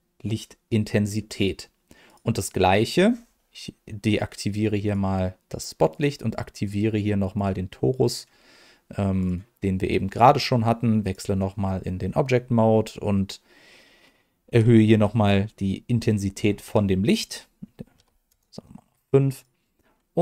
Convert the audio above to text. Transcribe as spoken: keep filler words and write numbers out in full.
Lichtintensität. Und das gleiche, ich deaktiviere hier mal das Spotlicht und aktiviere hier nochmal den Torus, ähm, den wir eben gerade schon hatten, wechsle nochmal in den Object Mode und erhöhe hier nochmal die Intensität von dem Licht. Sagen wir mal fünf.